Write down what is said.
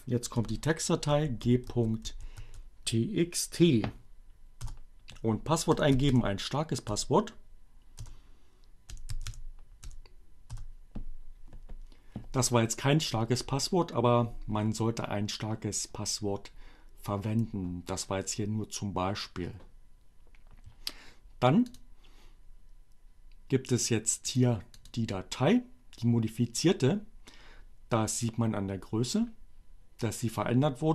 Jetzt kommt die Textdatei g.txt und Passwort eingeben, ein starkes Passwort. Das war jetzt kein starkes Passwort, aber man sollte ein starkes Passwort verwenden. Das war jetzt hier nur zum Beispiel. Dann gibt es jetzt hier die Datei, die modifizierte. Das sieht man an der Größe, dass sie verändert wurde.